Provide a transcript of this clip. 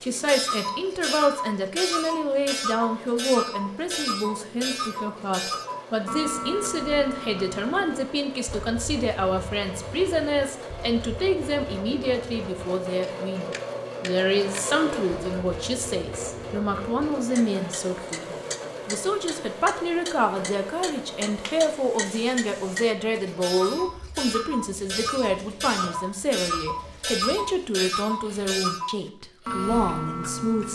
She sighs at intervals and occasionally lays down her work and presses both hands to her heart. But this incident had determined the Pinkies to consider our friends prisoners and to take them immediately before their queen. "There is some truth in what she says," remarked one of the men thoughtfully. The soldiers had partly recovered their courage and, fearful of the anger of their dreaded Boolooroo, whom the princesses declared would punish them severely, had ventured to return to the room, shaped, long and smooth